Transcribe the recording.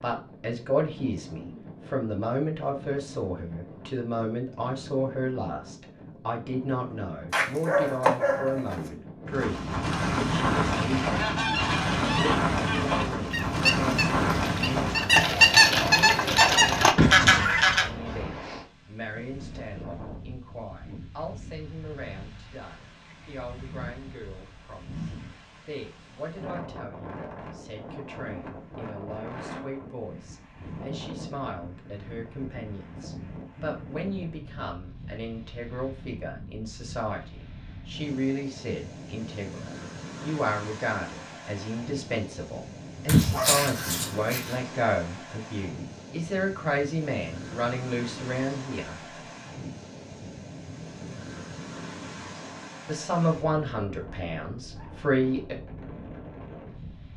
But as God hears me, from the moment I first saw her to the moment I saw her last, I did not know, nor did I for a moment dream that she was Marion Stanlock inquired. I'll send him around today, the older grown girl promised. There, what did I tell you? Said Katrine in a low, sweet voice as she smiled at her companions. But when you become an integral figure in society, she really said integral, you are regarded as indispensable, and society won't let go of you. Is there a crazy man running loose around here? The sum of £100, free